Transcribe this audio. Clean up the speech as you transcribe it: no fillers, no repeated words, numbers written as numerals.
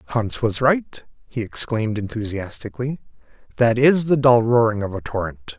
"Hans was right," he exclaimed enthusiastically. "That is the dull roaring of a torrent.